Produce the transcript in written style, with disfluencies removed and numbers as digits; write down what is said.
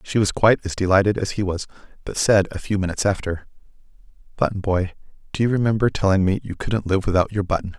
She was quite as delighted as he was, but said a few minutes after, "Button Boy, do you remember telling me you couldn't live without your button?"